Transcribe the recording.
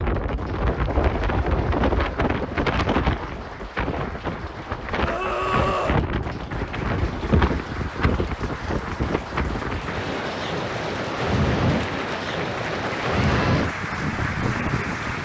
(no speech)